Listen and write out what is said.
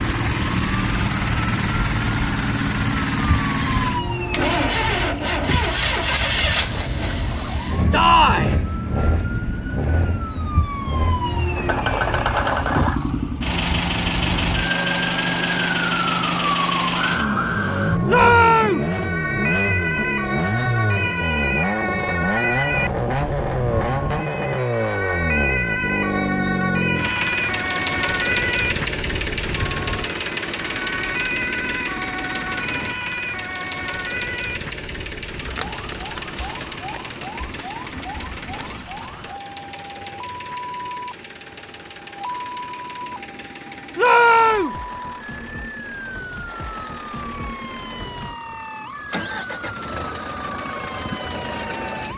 Die!